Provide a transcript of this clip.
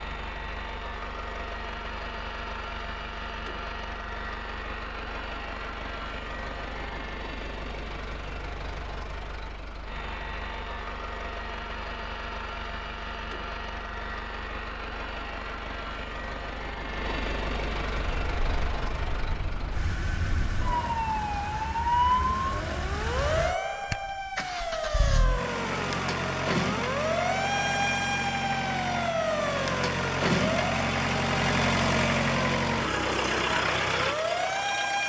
(no speech)